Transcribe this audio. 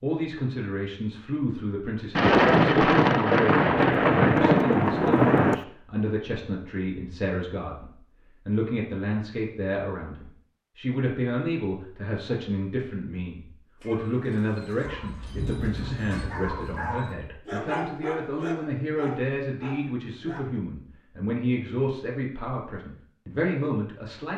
All these considerations flew through the princess's head under the chestnut tree in Sarah's garden, and looking at the landscape there around him. She would have been unable to have such an indifferent mien, or to look in another direction if the prince's hand had rested on her head. He fell to the earth only when the hero dares a deed which is superhuman, and when he exhausts every power present. At the very moment, a slight